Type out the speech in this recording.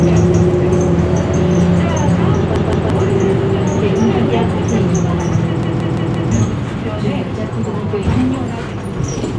(no speech)